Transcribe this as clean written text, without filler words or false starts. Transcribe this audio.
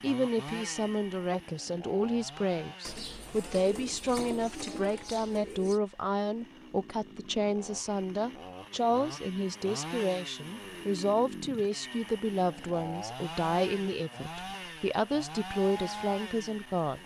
Even if he summoned Arrakis and all his braves, would they be strong enough to break down that door of iron or cut the chains asunder? Charles, in his desperation, resolved to rescue the beloved ones or die in the effort. The others deployed as flankers and guards.